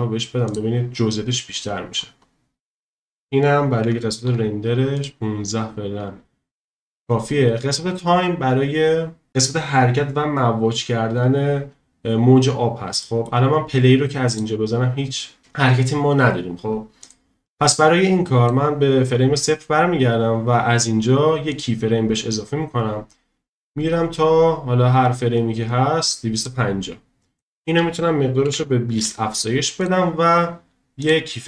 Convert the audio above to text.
بهش بدم ببینید جزئیاتش بیشتر میشه. اینم برای قسمت رندرش 15 فعلا کافیه. قسمت تایم برای قسمت حرکت و مواج کردن موج آب هست. خب الان من پلی رو که از اینجا بزنم هیچ حرکتی ما نداریم. خب پس برای این کار من به فریم 0 برمیگردم و از اینجا یک کی فریم بهش اضافه میکنم، میرم تا حالا هر فریمی که هست 250. اینو میتونم مقدارش رو به 20 افزایش بدم و یک کی